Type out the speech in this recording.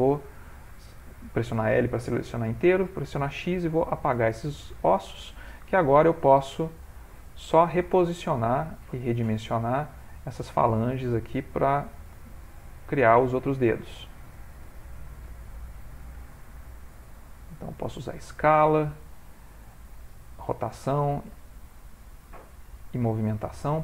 Vou pressionar L para selecionar inteiro, pressionar X e vou apagar esses ossos, que agora eu posso só reposicionar e redimensionar essas falanges aqui para criar os outros dedos. Então eu posso usar escala, rotação e movimentação